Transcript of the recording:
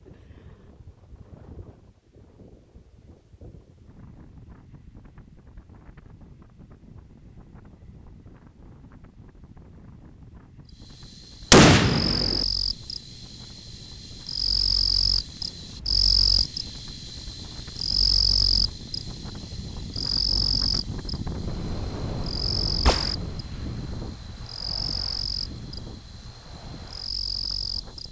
(no speech)